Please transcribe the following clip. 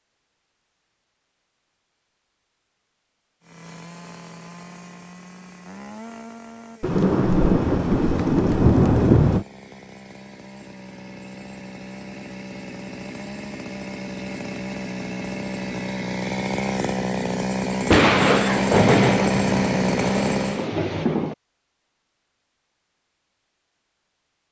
(no speech)